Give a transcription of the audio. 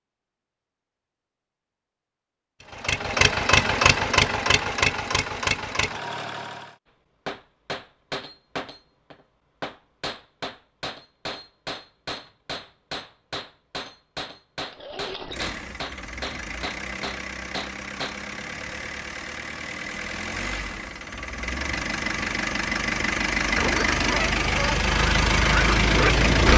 (no speech)